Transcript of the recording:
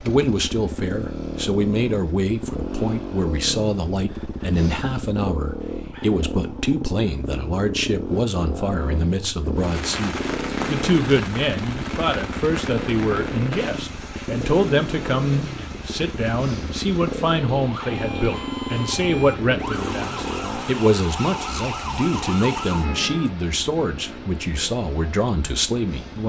The wind was still fair, so we made our way for the point where we saw the light, and in half an hour it was but too plain that a large ship was on fire in the midst of the broad sea. The two good men thought at first that they were in jest, and told them to come sit down and see what fine homes they had built, and say what rent they would ask. It was as much as I could do to make them sheathe their swords, which you saw were drawn to slay me.